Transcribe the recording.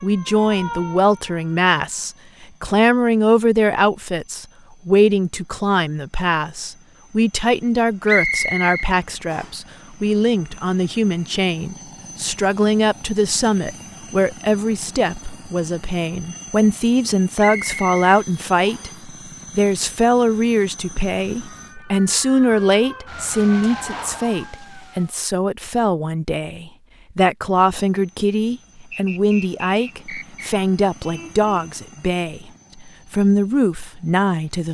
We joined the weltering mass, clamoring over their outfits, waiting to climb the pass. We tightened our girths and our pack straps. We linked on the human chain, struggling up to the summit where every step was a pain. When thieves and thugs fall out and fight, there's fell arrears to pay, and soon or late sin meets its fate. And so it fell one day that Claw-Fingered Kitty and Windy Ike fanged up like dogs at bay from the roof nigh to the